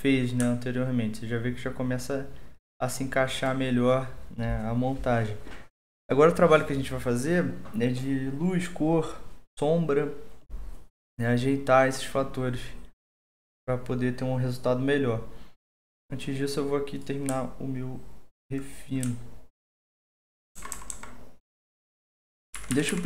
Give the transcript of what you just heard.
fez, né, anteriormente. Você já vê que já começa a se encaixar melhor, né, a montagem. Agora o trabalho que a gente vai fazer é de luz, cor, sombra, né, ajeitar esses fatores para poder ter um resultado melhor. Antes disso eu vou aqui terminar o meu refino. Deixa eu